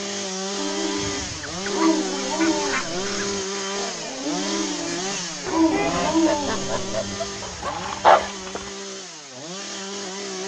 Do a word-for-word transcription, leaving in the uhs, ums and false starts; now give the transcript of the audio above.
(no speech)